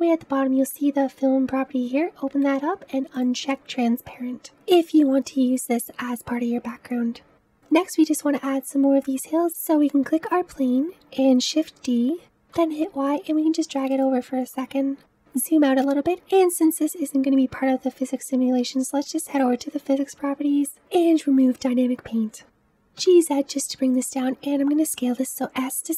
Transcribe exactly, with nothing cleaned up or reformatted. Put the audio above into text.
way at the bottom you'll see the film property here. Open that up and uncheck transparent if you want to use this as part of your background. Next, we just want to add some more of these hills, so we can click our plane and shift D, then hit Y, and we can just drag it over for a second. Zoom out a little bit, and since this isn't going to be part of the physics simulations, let's just head over to the physics properties and remove dynamic paint. G Z just to bring this down, and I'm going to scale this so S to